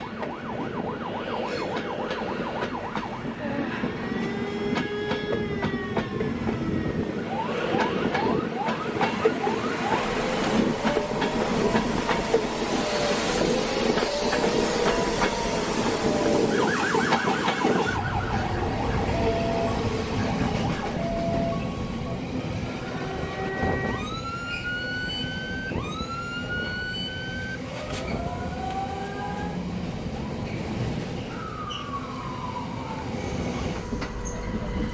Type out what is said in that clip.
(no speech)